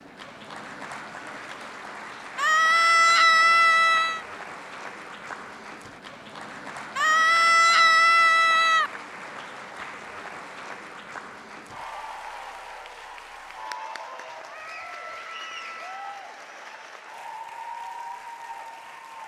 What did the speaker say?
(no speech)